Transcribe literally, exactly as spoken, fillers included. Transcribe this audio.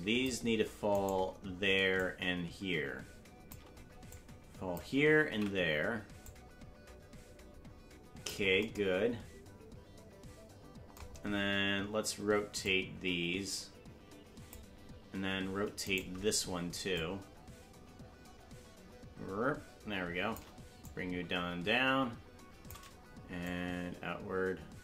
These need to fall there and here. Fall here and there. Okay, good. And then let's rotate these. And then rotate this one too. There we go. Bring you down and down. And outward.